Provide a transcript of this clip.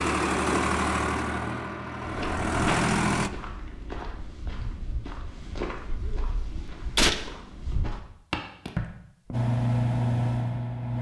(no speech)